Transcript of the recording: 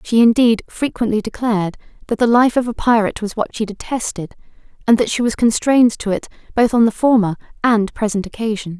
She indeed frequently declared that the life of a pirate was what she detested, and that she was constrained to it both on the former and present occasion.